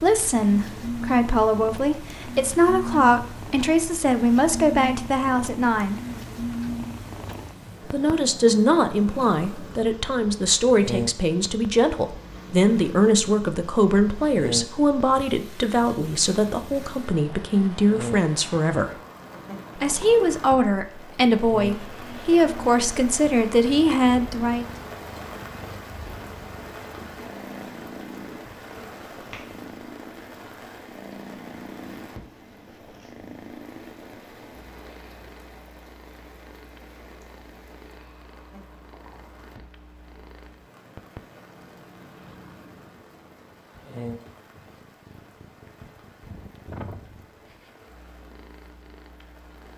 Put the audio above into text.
"Listen," cried Paula woefully. "It's 9 o'clock, and Teresa said we must go back to the house at 9. The notice does not imply that at times the story takes pains to be gentle. Then the earnest work of the Coburn players, who embodied it devoutly so that the whole company became dear friends forever." As he was older and a boy, he of course considered that he had the right.